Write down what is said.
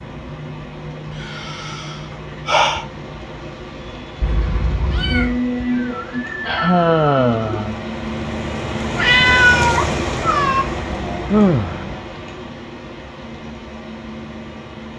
(no speech)